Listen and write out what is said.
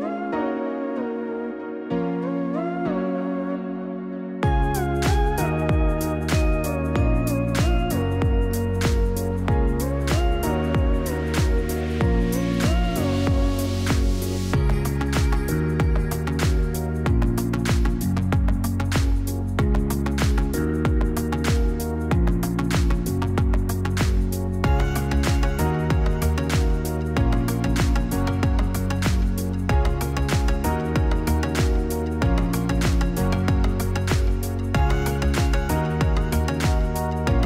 (no speech)